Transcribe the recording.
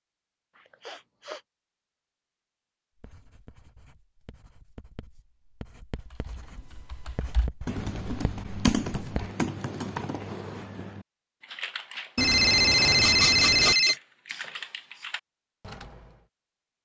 (no speech)